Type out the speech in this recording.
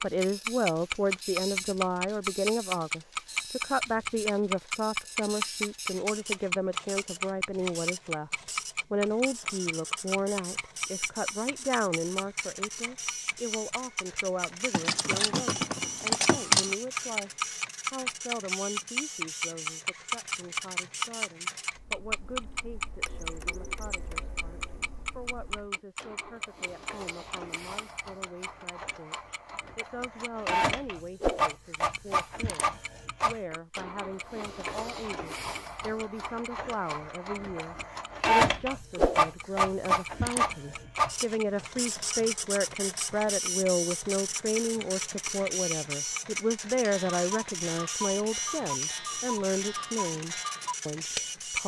but it is well, towards the end of July or beginning of August, to cut back the ends of soft summer shoots in order to give them a chance of ripening what is left. When an old pea looks worn out, if cut right down in March or April, it will often throw out vigorous young growths and quite renew its life. How seldom one sees these roses except in cottage gardens, but what good taste it shows on the cottager's part. For what rose is so perfectly at home upon the modest little wayside porch? It does well in any waste spaces of poor soil, where, by having plants of all ages, there will be some to flower every year. It is just as good grown as a fountain, giving it a free space where it can spread at will with no training or support whatever. It was there that I recognized my old friend and learned its name.